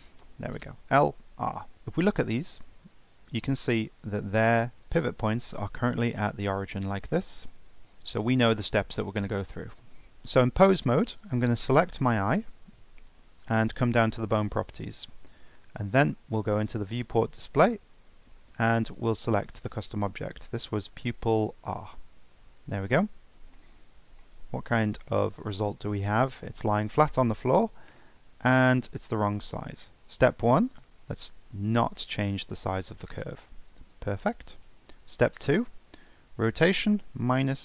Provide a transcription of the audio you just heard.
There we go, L, R. If we look at these, you can see that their pivot points are currently at the origin like this. So we know the steps that we're going to go through. So in pose mode, I'm going to select my eye and come down to the bone properties. And then we'll go into the viewport display and we'll select the custom object. This was pupil R. There we go. What kind of result do we have? It's lying flat on the floor and it's the wrong size. Step 1, let's not change the size of the curve. Perfect. Step 2, rotation minus